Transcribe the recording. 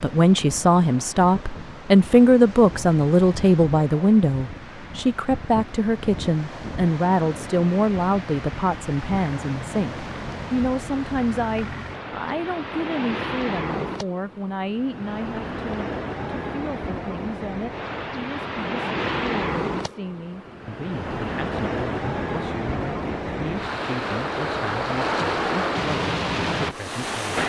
But when she saw him stop and finger the books on the little table by the window, she crept back to her kitchen and rattled still more loudly the pots and pans in the sink. You know, sometimes I don't get any food on my fork when I eat, and I have to feel for things, and it must be disappointing to see me. Indeed, perhaps you could wish you please do not